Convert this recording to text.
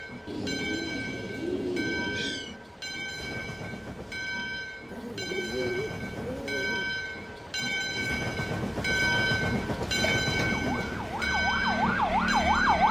(no speech)